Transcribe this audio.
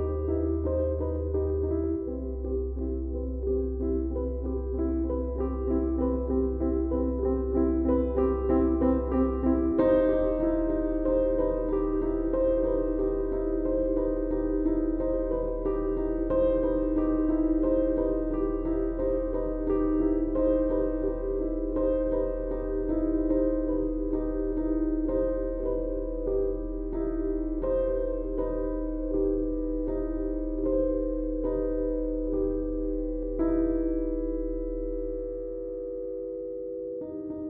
(no speech)